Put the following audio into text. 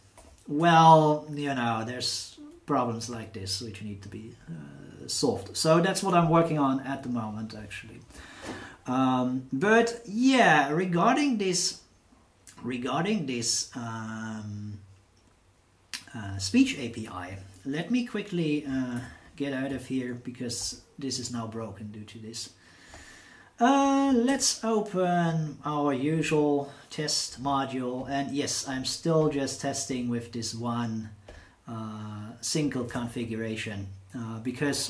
well, you know, there's problems like this which need to be solved. So that's what I'm working on at the moment, actually. But yeah, regarding this speech API, let me quickly get out of here because this is now broken due to this. Let's open our usual test module, and yes, I'm still just testing with this one single configuration because